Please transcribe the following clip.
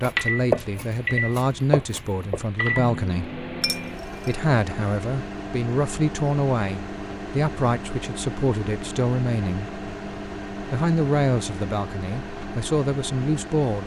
Up to lately there had been a large notice board in front of the balcony. It had, however, been roughly torn away, the uprights which had supported it still remaining. Behind the rails of the balcony I saw there were some loose boards,